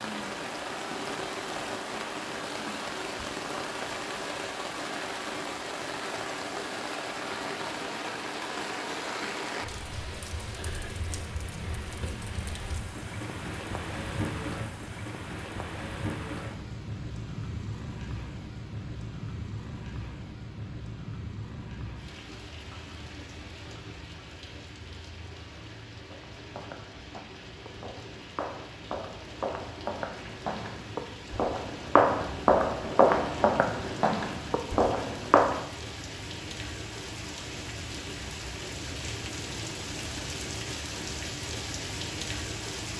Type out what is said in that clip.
(no speech)